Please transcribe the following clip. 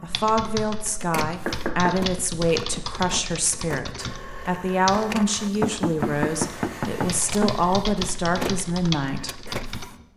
A fog-veiled sky added its weight to crush her spirit. At the hour when she usually rose, it was still all but as dark as midnight.